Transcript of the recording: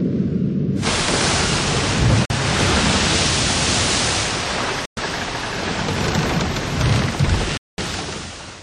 (no speech)